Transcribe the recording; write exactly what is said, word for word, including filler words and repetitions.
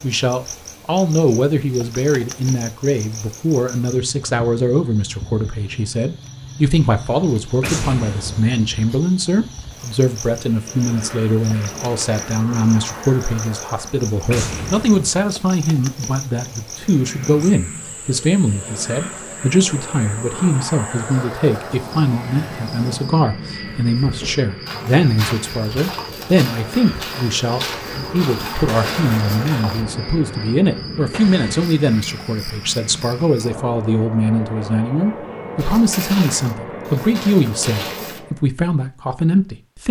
We shall all know whether he was buried in that grave before another six hours are over, Mister Quarterpage, he said. You think my father was worked upon by this man Chamberlain, sir? Observed Breton a few minutes later when they all sat down round Mister Quarterpage's hospitable hearth. Nothing would satisfy him but that the two should go in. His family, he said, had just retired, but he himself was going to take a final nightcap and a cigar, and they must share. Then, answered Spargo, then I think we shall be able to put our hand on the man who is supposed to be in it. For a few minutes, only then, Mister Quarterpage, said Spargo as they followed the old man into his dining room. You promised to tell me something. A great deal, you said, if we found that coffin empty.